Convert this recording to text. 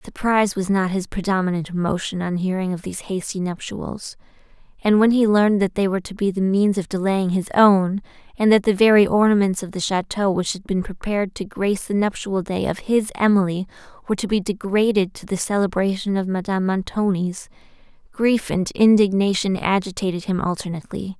The prize was not his predominant emotion on hearing of these hasty nuptials, and when he learned that they were to be the means of delaying his own, and that the very ornaments of the chateau which had been prepared to grace the nuptial day of his Emily were to be degraded to the celebration of Madame Montoni's, grief and indignation agitated him alternately.